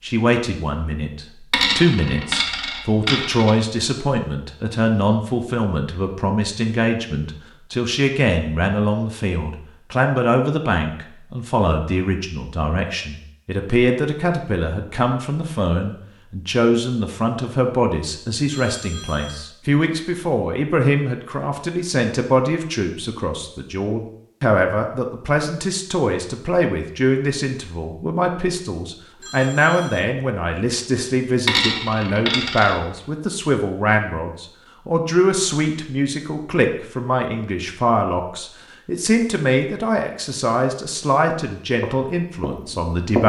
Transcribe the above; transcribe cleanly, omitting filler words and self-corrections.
She waited 1 minute, 2 minutes, thought of Troy's disappointment at her non-fulfillment of a promised engagement, till she again ran along the field, clambered over the bank, and followed the original direction. It appeared that a caterpillar had come from the fern and chosen the front of her bodice as his resting place. A few weeks before, Ibrahim had craftily sent a body of troops across the Jordan. However, that the pleasantest toys to play with during this interval were my pistols, and now and then, when I listlessly visited my loaded barrels with the swivel ramrods, or drew a sweet musical click from my English firelocks, it seemed to me that I exercised a slight and gentle influence on the debate.